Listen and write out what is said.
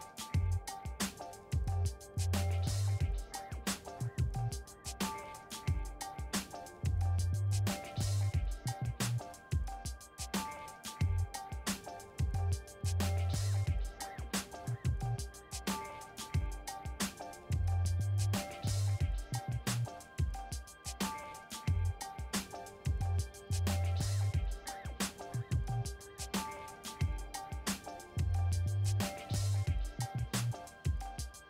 (no speech)